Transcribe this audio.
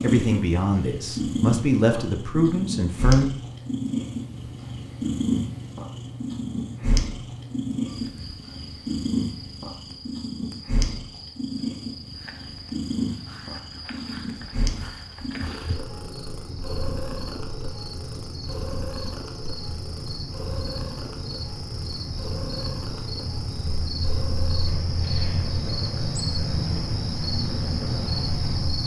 Everything beyond this must be left to the prudence and firm...